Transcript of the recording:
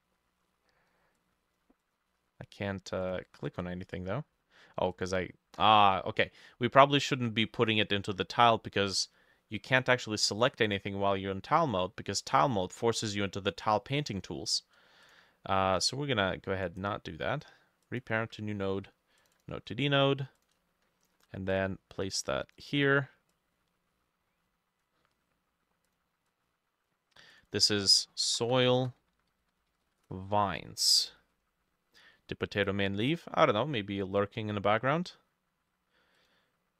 I can't click on anything though. Oh, because okay. We probably shouldn't be putting it into the tile because you can't actually select anything while you're in tile mode because tile mode forces you into the tile painting tools. So we're gonna go ahead and not do that. Reparent to new node, Node2D node, and then place that here. This is soil vines. Did potato man leave? I don't know, maybe lurking in the background.